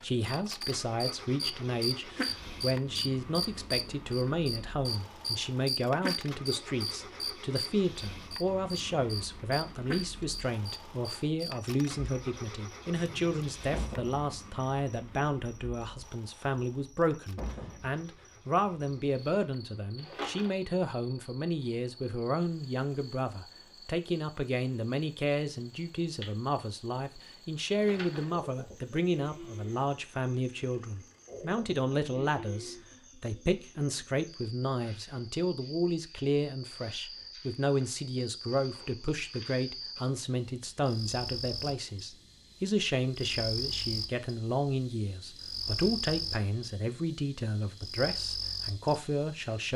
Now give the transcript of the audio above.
She has, besides, reached an age when she is not expected to remain at home, and she may go out into the streets, to the theatre or other shows without the least restraint or fear of losing her dignity. In her children's death, the last tie that bound her to her husband's family was broken, and, rather than be a burden to them, she made her home for many years with her own younger brother, taking up again the many cares and duties of a mother's life in sharing with the mother the bringing up of a large family of children. Mounted on little ladders, they pick and scrape with knives until the wall is clear and fresh, with no insidious growth to push the great uncemented stones out of their places. It is a shame to show that she is getting along in years, but all take pains that every detail of the dress and coiffure shall show